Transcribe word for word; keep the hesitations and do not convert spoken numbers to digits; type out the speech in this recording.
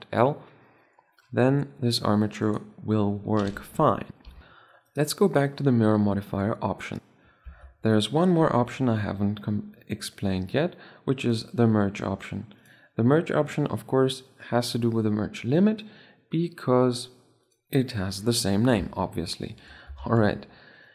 L, then this armature will work fine. Let's go back to the mirror modifier option. There's one more option I haven't explained yet, which is the merge option. The merge option, of course, has to do with the merge limit because it has the same name, obviously. Alright,